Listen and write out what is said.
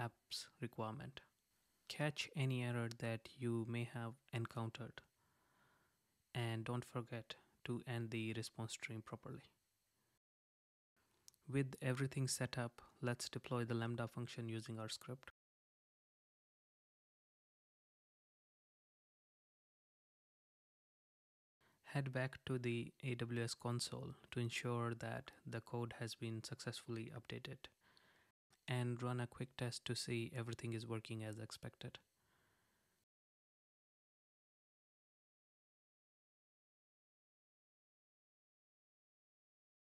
apps requirement. Catch any error that you may have encountered. And don't forget to end the response stream properly. With everything set up, let's deploy the Lambda function using our script. Head back to the AWS console to ensure that the code has been successfully updated, and run a quick test to see everything is working as expected.